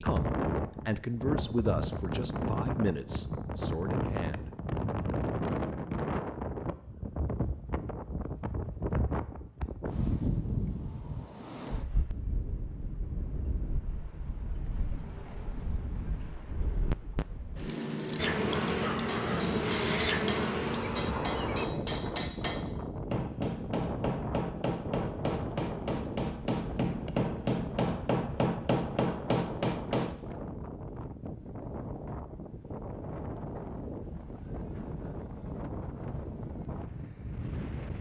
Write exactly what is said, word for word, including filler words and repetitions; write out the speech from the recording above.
Come and converse with us for just five minutes, sword in hand.